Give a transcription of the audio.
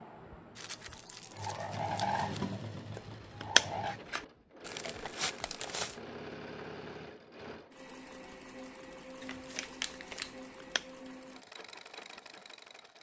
(no speech)